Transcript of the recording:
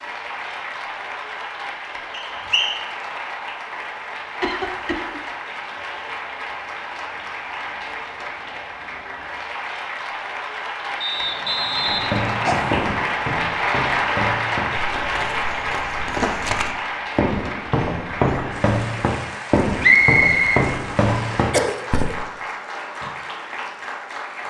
(no speech)